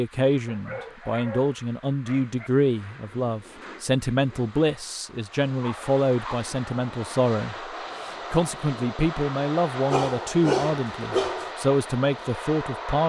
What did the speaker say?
occasioned by indulging an undue degree of love. Sentimental bliss is generally followed by sentimental sorrow. Consequently, people may love one another too ardently, so as to make the thought of parting